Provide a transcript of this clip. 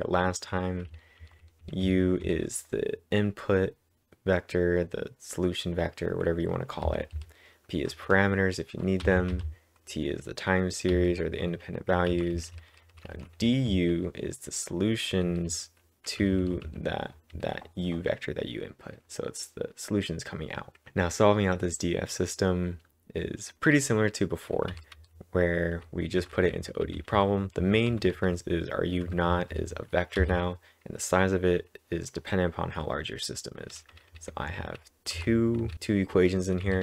last time. U is the input vector, the solution vector, whatever you want to call it. P is parameters if you need them. T is the time series or the independent values. Now, du is the solutions to that u vector that you input. So it's the solutions coming out. Now, solving out this DF system is pretty similar to before, where we just put it into ODE problem. The main difference is our u naught is a vector now, and the size of it is dependent upon how large your system is. So I have two equations in here.